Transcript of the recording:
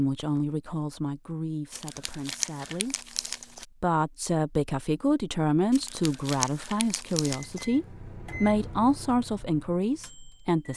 which only recalls my grief, said the prince sadly. But Becafico, determined to gratify his curiosity, made all sorts of inquiries, and the